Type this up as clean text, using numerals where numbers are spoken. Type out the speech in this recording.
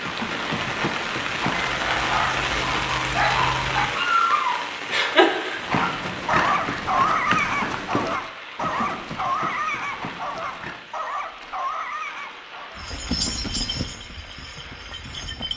(no speech)